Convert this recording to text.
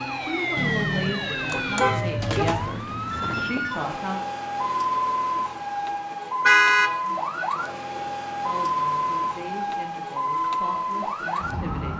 She was a little lazy. Not made the effort. She thought, huh? These intervals, thoughtless activity.